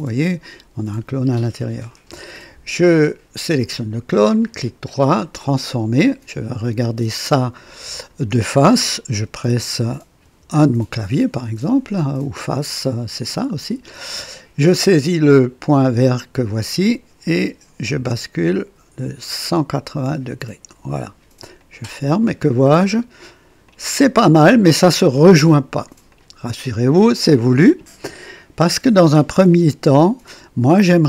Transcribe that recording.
Vous voyez, on a un clone à l'intérieur. Je sélectionne le clone, clic droit, transformer. Je vais regarder ça de face. Je presse un de mon clavier, par exemple, ou face, c'est ça aussi. Je saisis le point vert que voici et je bascule de 180 degrés. Voilà. Je ferme et que vois-je? C'est pas mal, mais ça ne se rejoint pas. Rassurez-vous, c'est voulu. Parce que dans un premier temps, moi j'aimerais